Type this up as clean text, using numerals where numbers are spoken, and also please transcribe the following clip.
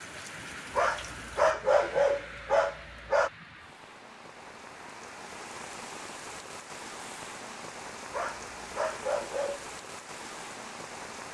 (no speech)